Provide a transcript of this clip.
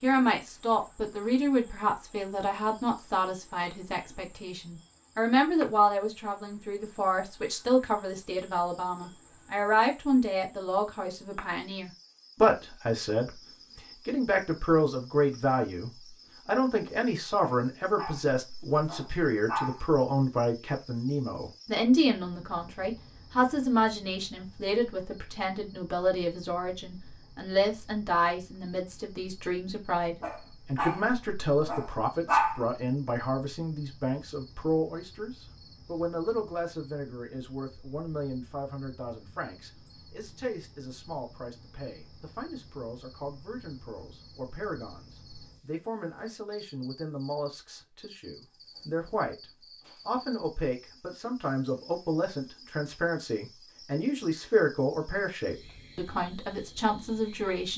Here I might stop, but the reader would perhaps feel that I had not satisfied his expectation. I remember that while I was travelling through the forests which still cover the state of Alabama, I arrived one day at the log house of a pioneer. "But," I said, "getting back to pearls of great value, I don't think any sovereign ever possessed one superior to the pearl owned by Captain Nemo." The Indian, on the contrary, has his imagination inflated with the pretended nobility of his origin, and lives and dies in the midst of these dreams of pride. And could master tell us the profits brought in by harvesting these banks of pearl oysters? But when a little glass of vinegar is worth 1,500,000 francs, its taste is a small price to pay. The finest pearls are called virgin pearls, or paragons. They form an isolation within the mollusk's tissue. They're white, often opaque, but sometimes of opalescent transparency, and usually spherical or pear-shaped. Account of its chances of duration